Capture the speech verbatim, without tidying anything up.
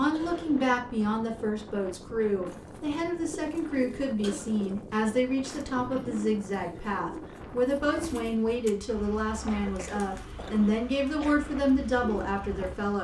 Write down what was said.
On looking back beyond the first boat's crew, the head of the second crew could be seen as they reached the top of the zigzag path, where the boatswain waited till the last man was up, and then gave the word for them to double after their fellow.